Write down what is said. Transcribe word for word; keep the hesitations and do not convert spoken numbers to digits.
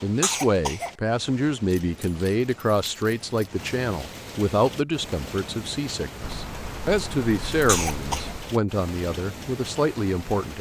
In this way, passengers may be conveyed across straits like the Channel without the discomforts of seasickness. As to the ceremonies, went on the other with a slightly important